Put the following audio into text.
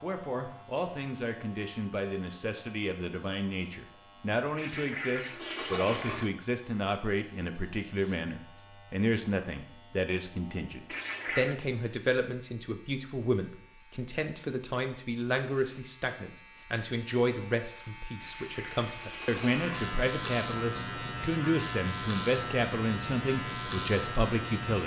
Wherefore, all things are conditioned by the necessity of the divine nature, not only to exist, but also to exist and operate in a particular manner. And there is nothing that is contingent. Then came her development into a beautiful woman, content for the time to be languorously stagnant, and to enjoy the rest and peace which had come to her. They are granted to private capitalists to induce them to invest capital in something which has public utility.